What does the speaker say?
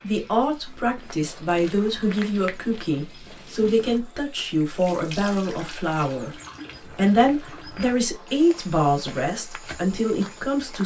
The art practiced by those who give you a cookie so they can touch you for a barrel of flour. And then there is 8 bars rest until it comes to